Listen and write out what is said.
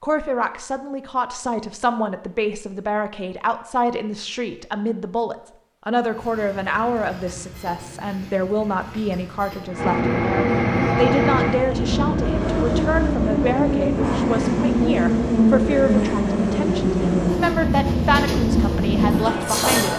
Courfeyrac suddenly caught sight of someone at the base of the barricade outside in the street amid the bullets. Another quarter of an hour of this success, and there will not be any cartridges left in the barricade. They did not dare to shout to him to return from the barricade, which was quite near, for fear of attracting attention to him. Remembered that Bannekoon's company had left behind it